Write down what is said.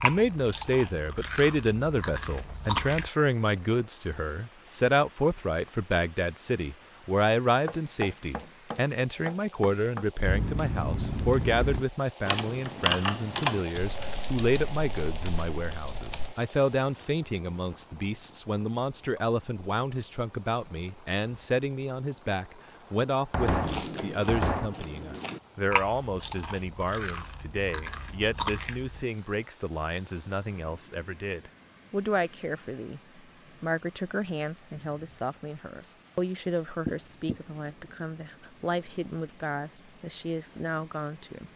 I made no stay there, but freighted another vessel, and transferring my goods to her, set out forthright for Baghdad city, where I arrived in safety, and entering my quarter and repairing to my house, foregathered with my family and friends and familiars, who laid up my goods in my warehouses. I fell down fainting amongst the beasts, when the monster elephant wound his trunk about me, and, setting me on his back, went off with me, the others accompanying us. There are almost as many barrooms today, yet this new thing breaks the lines as nothing else ever did. What do I care for thee? Margaret took her hand and held it softly in hers. Oh, you should have heard her speak of the life to come, the life hidden with God, that she is now gone to.